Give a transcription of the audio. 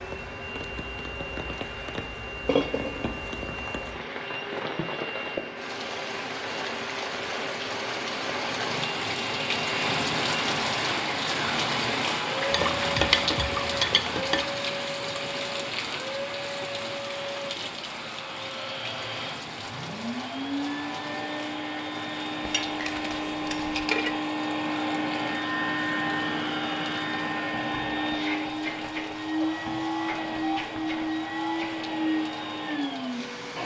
(no speech)